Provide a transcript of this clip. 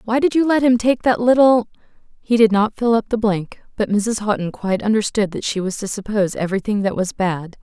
Why did you let him take that little—" He did not fill up the blank, but Mrs. Houghton quite understood that she was to suppose everything that was bad